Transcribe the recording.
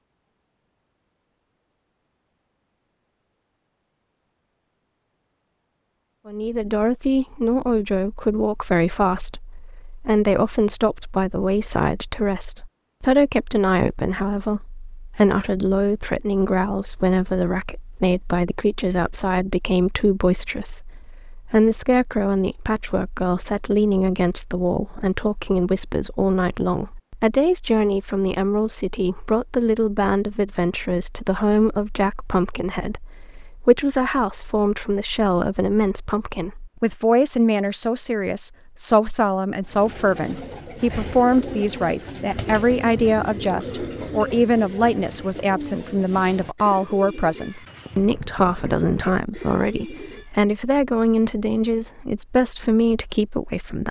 For neither Dorothy nor Ojo could walk very fast, and they often stopped by the wayside to rest. Toto kept an eye open, however, and uttered low, threatening growls whenever the racket made by the creatures outside became too boisterous, and the Scarecrow and the Patchwork Girl sat leaning against the wall and talking in whispers all night long. A day's journey from the Emerald City brought the little band of adventurers to the home of Jack Pumpkinhead, which was a house formed from the shell of an immense pumpkin. With voice and manner so serious, so solemn, and so fervent, he performed these rites that every idea of jest or even of lightness was absent from the mind of all who were present. Nicked 6 times already, and if they're going into dangers, it's best for me to keep away from them.